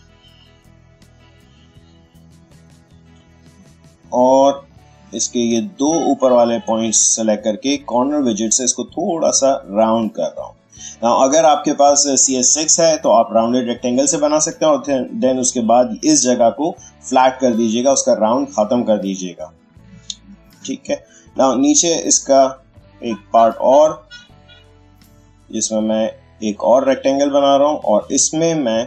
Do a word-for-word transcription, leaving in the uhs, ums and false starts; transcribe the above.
और इसके ये दो ऊपर वाले पॉइंट्स सेलेक्ट करके कॉर्नर विजेट से इसको थोड़ा सा राउंड कर रहा हूँ। नाउ अगर आपके पास सी एस सिक्स है तो आप राउंडेड रेक्टेंगल से बना सकते हैं और देन उसके बाद इस जगह को फ्लैट कर दीजिएगा, उसका राउंड खत्म कर दीजिएगा। ठीक है, नाउ नीचे इसका एक पार्ट और जिसमें मैं एक और रेक्टेंगल बना रहा हूँ और इसमें मैं